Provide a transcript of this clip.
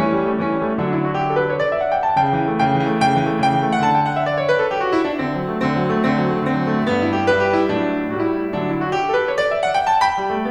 (no speech)